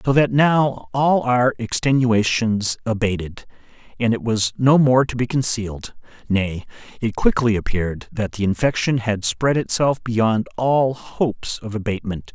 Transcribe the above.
so that now all our extenuations abated, and it was no more to be concealed. Nay, it quickly appeared that the infection had spread itself beyond all hopes of abatement.